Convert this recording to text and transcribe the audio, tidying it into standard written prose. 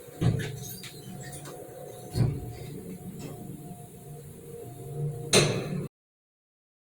(no speech)